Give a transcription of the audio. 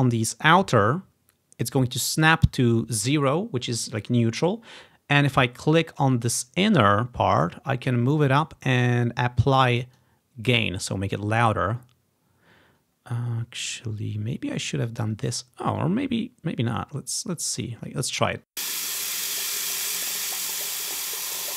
on this outer, it's going to snap to 0, which is like neutral. And if I click on this inner part, I can move it up and apply gain, so make it louder. Actually, maybe I should have done this. Oh, or maybe not. Let's see. Let's try it.